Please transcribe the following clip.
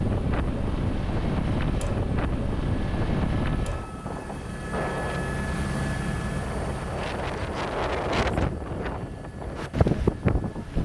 (no speech)